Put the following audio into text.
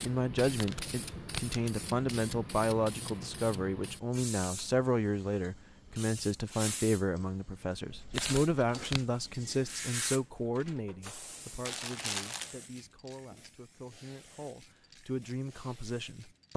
In my judgment, it contained a fundamental biological discovery which only now, several years later, commences to find favor among the professors. Its mode of action thus consists in so coordinating the parts of the dream that these coalesce to a coherent whole, to a dream composition.